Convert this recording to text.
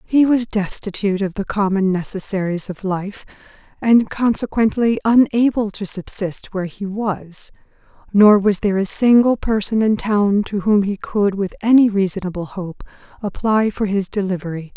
He was destitute of the common necessaries of life, and consequently unable to subsist where he was, nor was there a single person in town to whom he could, with any reasonable hope, apply for his delivery.